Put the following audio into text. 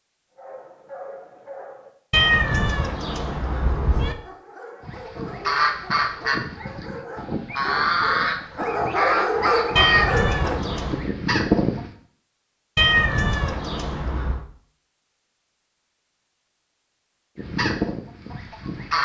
(no speech)